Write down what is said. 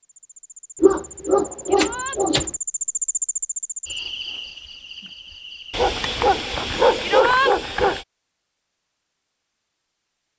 Get off!